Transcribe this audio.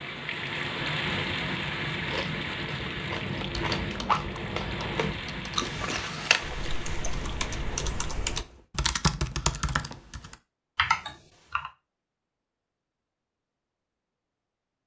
(no speech)